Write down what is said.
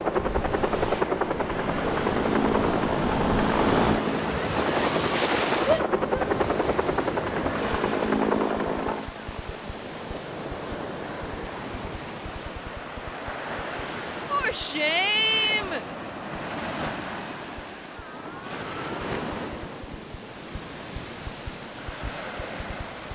Shame!